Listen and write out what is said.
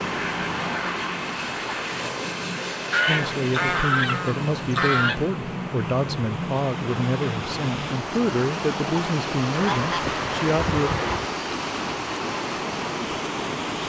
Goodness, well, you have opinion that it must be very important, or Dogsman Fogg would never have sent, and further, that the business being urgent, she ought to have